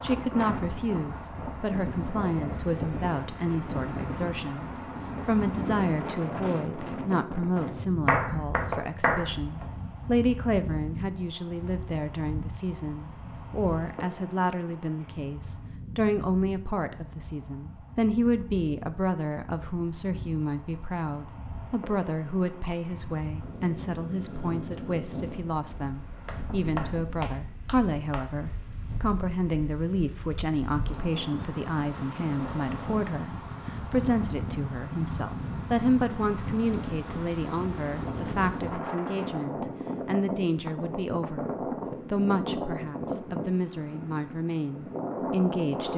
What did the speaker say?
She could not refuse, but her compliance was without any sort of exertion, from a desire to avoid, not promote similar calls for exhibition. Lady Clavering had usually lived there during the season, or, as had latterly been the case, during only a part of the season. Then he would be a brother of whom Sir Hugh might be proud, a brother who would pay his way, and settle his points at whist if he lost them, even to a brother. Harleigh, however, comprehending the relief which any occupation for the eyes and hands might afford her, presented it to her himself. Let him but once communicate to Lady Ongar the fact of his engagement, and the danger would be over, though much, perhaps, of the misery might remain. Engaged